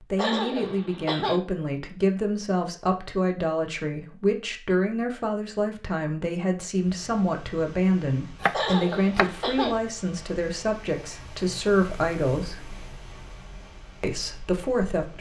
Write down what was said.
They immediately began openly to give themselves up to idolatry, which, during their father's lifetime, they had seemed somewhat to abandon, and they granted free license to their subjects to serve idols. The fourth